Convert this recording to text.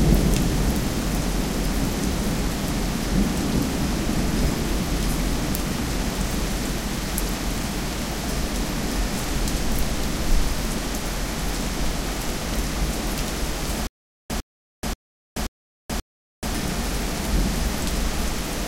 (no speech)